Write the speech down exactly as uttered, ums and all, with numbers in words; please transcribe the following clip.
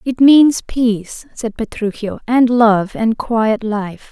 "It means peace," said Petruchio, "and love and quiet life."